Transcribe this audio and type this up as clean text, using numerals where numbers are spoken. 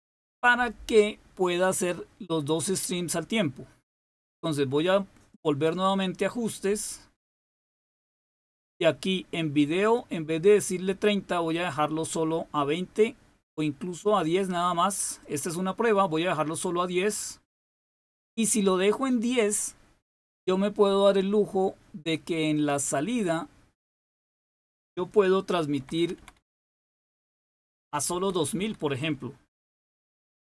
para que pueda hacer los 2 streams al tiempo. Entonces voy a volver nuevamente a ajustes. Y aquí en video, en vez de decirle 30, voy a dejarlo solo a 20 o incluso a 10 nada más. Esta es una prueba, voy a dejarlo solo a 10. Y si lo dejo en 10, yo me puedo dar el lujo de que en la salida yo puedo transmitir a solo 2000, por ejemplo.